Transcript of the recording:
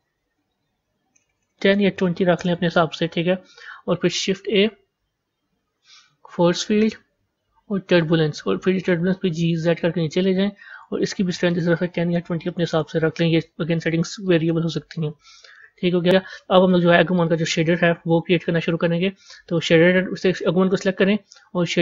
10 या 20 रख लें अपने हिसाब से, ठीक है। और फिर शिफ्ट ए, फोर्स फील्ड और टर्बुलेंस, और फिर टर्बुलेंस पे GZ करके नीचे ले जाएं और इसकी भी स्ट्रेंथ इस तरह से 10 या 20 अपने हिसाब से रख लें। ये अगेन सेटिंग्स वेरिएबल हो सकती हैं, ठीक हो गया। अब हम लोग जो है अगुमन का जो शेडर है वो क्रिएट करना शुरू करेंगे। तो शेडर से अगुमन को सिलेक्ट करें और